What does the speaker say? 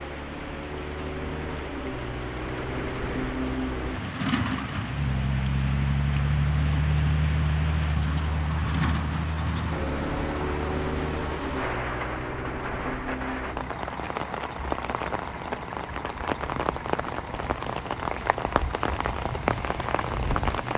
(no speech)